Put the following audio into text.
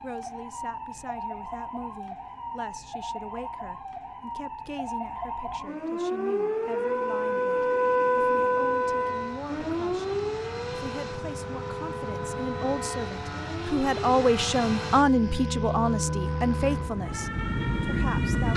Rosalie sat beside her without moving, lest she should awake her, and kept gazing at her picture till she knew every line of it. If we had only taken more precaution, if we had placed more confidence in an old servant who had always shown unimpeachable honesty and faithfulness, perhaps that